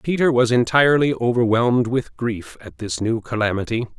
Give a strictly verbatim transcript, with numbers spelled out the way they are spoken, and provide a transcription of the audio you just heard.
Peter was entirely overwhelmed with grief at this new calamity.